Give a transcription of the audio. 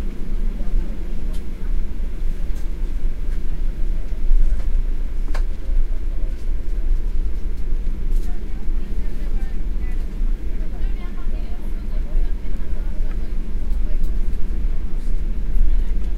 (no speech)